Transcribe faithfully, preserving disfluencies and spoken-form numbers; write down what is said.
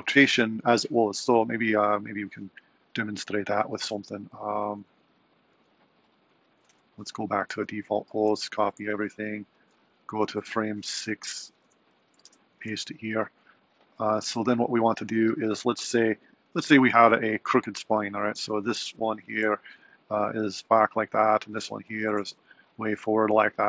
rotation as it was. So maybe uh, maybe we can demonstrate that with something. Um, let's go back to a default pose, copy everything, go to frame six, paste it here. Uh, so then what we want to do is, let's say let's say we had a crooked spine. All right, so this one here uh, is back like that, and this one here is way forward like that.